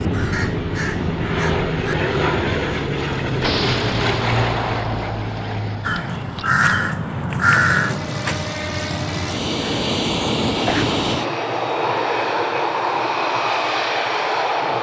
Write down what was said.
(no speech)